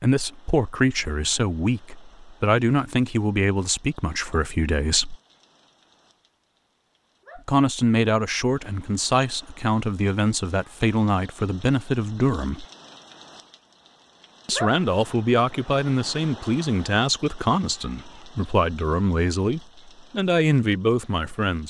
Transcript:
and this poor creature is so weak that I do not think he will be able to speak much for a few days." Coniston made out a short and concise account of the events of that fatal night for the benefit of Durham. "Miss Randolph will be occupied in the same pleasing task with Coniston," replied Durham lazily, "and I envy both my friends